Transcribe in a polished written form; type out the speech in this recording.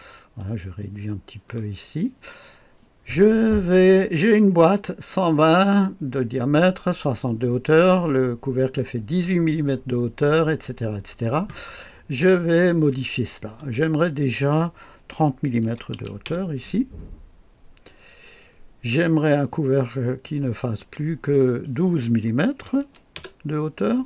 Voilà, je réduis un petit peu ici. J'ai une boîte 120 de diamètre, 60 de hauteur, le couvercle fait 18 mm de hauteur, etc., etc. Je vais modifier cela. J'aimerais déjà 30 mm de hauteur ici. J'aimerais un couvercle qui ne fasse plus que 12 mm de hauteur.